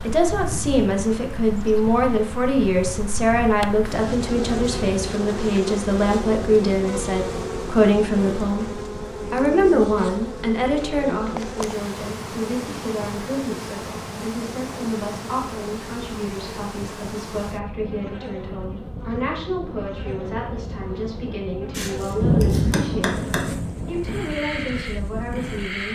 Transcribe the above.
It does not seem as if it could be more than 40 years since Sarah and I looked up into each other's face from the page as the lamplight grew dim and said, quoting from the poem, "I remember one, an editor in Austin, Georgia, who visited our improvement circle, and who sent some of us offering contributors copies of his book after he had returned home. Our national poetry was at this time just beginning to be well known and appreciated. Came to a realization of what I was reading